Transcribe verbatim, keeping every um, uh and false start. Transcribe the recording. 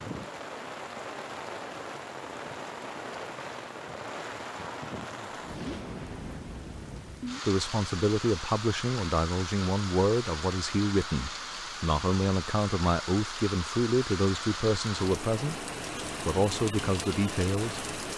The responsibility of publishing or divulging one word of what is here written, not only on account of my oath given freely to those two persons who were present, but also because the details,